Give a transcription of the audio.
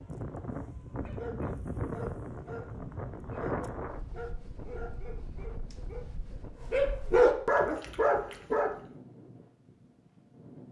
(no speech)